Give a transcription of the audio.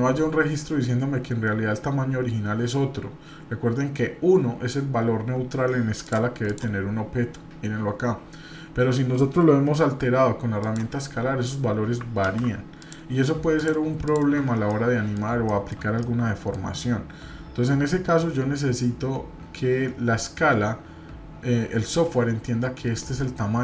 no haya un registro diciéndome que en realidad el tamaño original es otro. Recuerden que 1 es el valor neutral en escala que debe tener un objeto, mírenlo acá. Pero si nosotros lo hemos alterado con la herramienta escalar, esos valores varían. Y eso puede ser un problema a la hora de animar o aplicar alguna deformación. Entonces en ese caso yo necesito que la escala, el software entienda que este es el tamaño